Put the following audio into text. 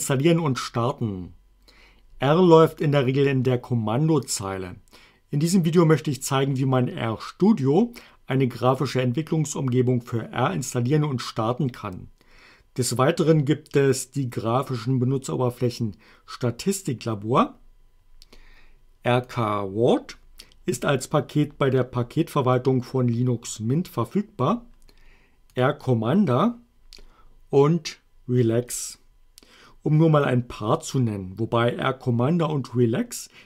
Installieren und starten. R läuft in der Regel in der Kommandozeile. In diesem Video möchte ich zeigen, wie man RStudio, eine grafische Entwicklungsumgebung für R, installieren und starten kann. Des Weiteren gibt es die grafischen Benutzeroberflächen Statistiklabor. RKWord ist als Paket bei der Paketverwaltung von Linux Mint verfügbar. RCommander und Relax. Um nur mal ein paar zu nennen, wobei RCommander und Relax